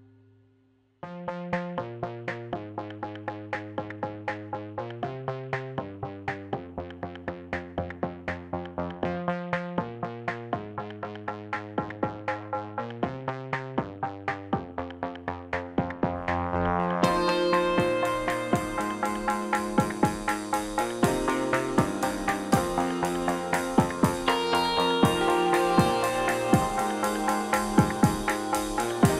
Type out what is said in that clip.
(no speech)